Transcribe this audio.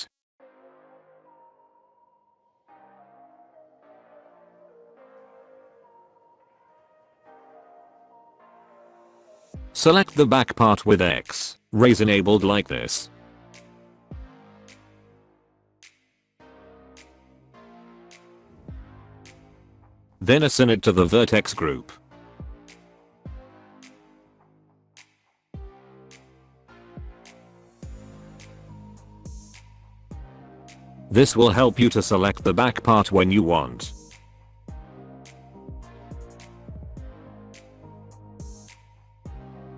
Select the back part with X-rays enabled like this. Then assign it to the vertex group. This will help you to select the back part when you want.